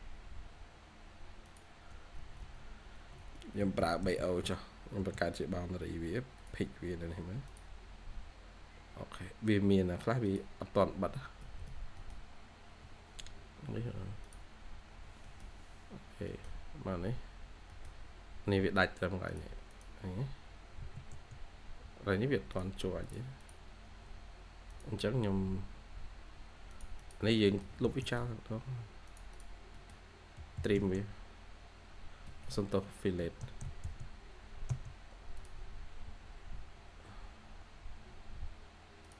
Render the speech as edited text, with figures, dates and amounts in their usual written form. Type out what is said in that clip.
nhầm pra bay ô cho nhầm pra cá chế boundary với pick với này mới ok vì miền là khác vì toàn bật ok mà này việc đặt trong cái này rồi những việc toàn chuột chứ chắc nhầm này gì lúc với trao đó trim với xong tập fillet